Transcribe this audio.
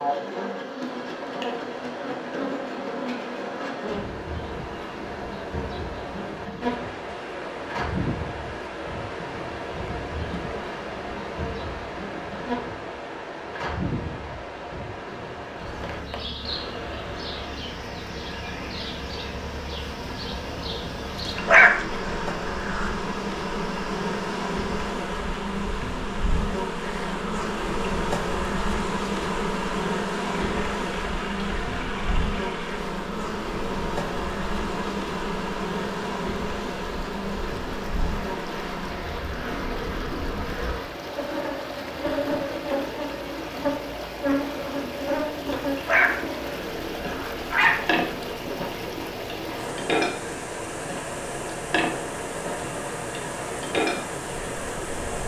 (no speech)